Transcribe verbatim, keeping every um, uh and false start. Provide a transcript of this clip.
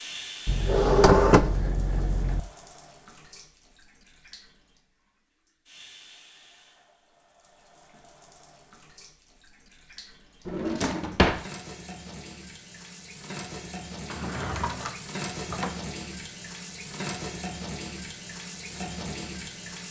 (no speech)